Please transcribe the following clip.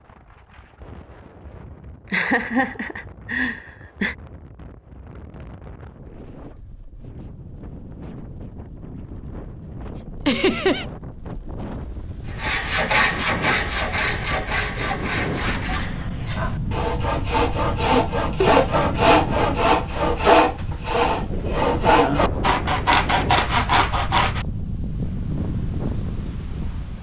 (no speech)